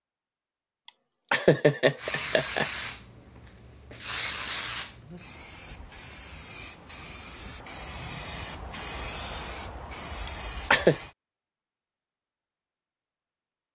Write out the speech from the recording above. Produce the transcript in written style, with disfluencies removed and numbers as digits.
(no speech)